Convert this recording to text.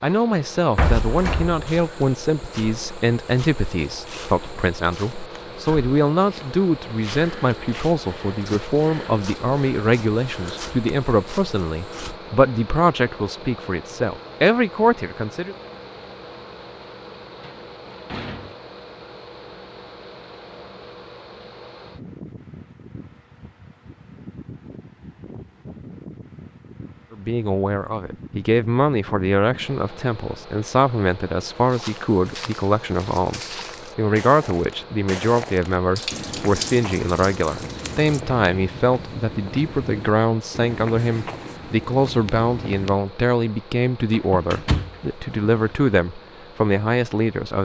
"I know myself that one cannot help one's sympathies and antipathies," thought Prince Andrew, "so it will not do to present my proposal for the reform of the army regulations to the Emperor personally, but the project will speak for itself." Every courtier considered being aware of it. He gave money for the erection of temples and supplemented as far as he could the collection of alms, in regard to which the majority of members were stingy and irregular. At the same time he felt that the deeper the ground sank under him, the closer bound he involuntarily became to the order to deliver to them from the highest leaders of